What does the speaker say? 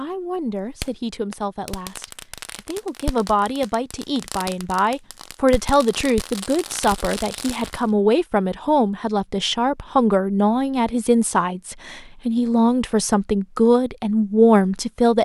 "I wonder," said he to himself at last, "if they will give a body a bite to eat by and by." For to tell the truth, the good supper that he had come away from at home had left a sharp hunger gnawing at his insides, and he longed for something good and warm to fill the